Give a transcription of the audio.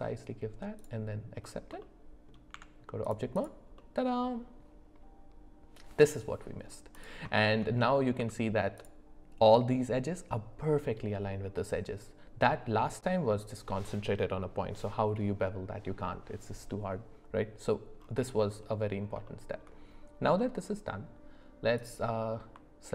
nicely give that and then accept it. Go to object mode. Ta-da! This is what we missed. And now you can see that all these edges are perfectly aligned with these edges. That last time was just concentrated on a point. So how do you bevel that? You can't. It's just too hard, right? So this was a very important step. Now that this is done, let's